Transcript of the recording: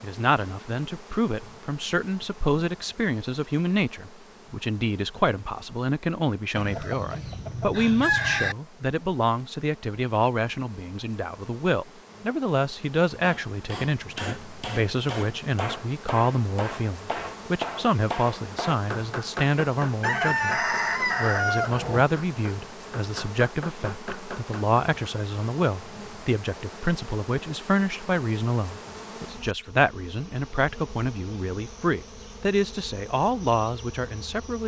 It is not enough, then, to prove it from certain supposed experiences of human nature, which indeed is quite impossible, and it can only be shown a priori, but we must show that it belongs to the activity of all rational beings endowed with a will. Nevertheless, he does actually take an interest in it, the basis of which in us we call the moral feeling, which some have falsely assigned as the standard of our moral judgment, whereas it must rather be viewed as the subjective effect that the law exercises on the will, the objective principle of which is furnished by reason alone. It's just for that reason, in a practical point of view, really free. That is to say, all laws which are inseparably